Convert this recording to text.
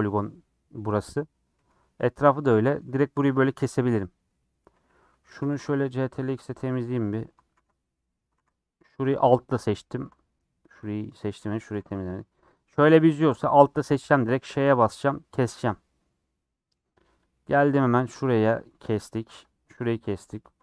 poligon burası. Etrafı da öyle. Direkt burayı böyle kesebilirim. Şunu şöyle CTRL-X'e temizleyeyim bir. Şurayı altta seçtim. Şurayı seçtim. Şurayı temizledim. Şöyle bir izliyorsa altta seçeceğim. Direkt şeye basacağım. Keseceğim. Geldim hemen şuraya kestik. Şurayı kestik.